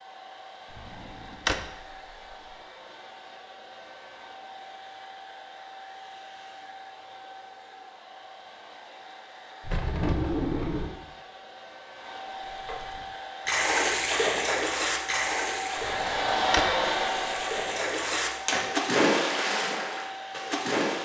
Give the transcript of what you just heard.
(no speech)